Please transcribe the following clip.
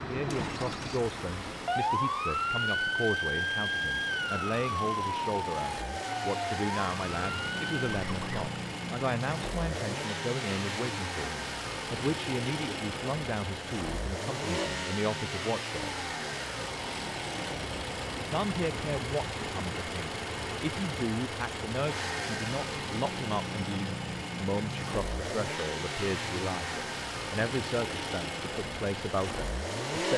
Here he had crossed the doorstone. Mr. Heathcliff, coming up the causeway, encountered him, and laying hold of his shoulder asked, "What's to do now, my lad?" It was 11 o'clock, and I announced my intention of going in and waiting for him, at which he immediately flung down his tools and accompanied me in the office of watchdog. None here cared what becomes of him. If you do, act the nurse, if you do not, lock him up and leave him. The moment she crossed the threshold appeared to be light, and every circumstance that took place about her, except